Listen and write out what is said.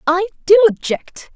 I do object.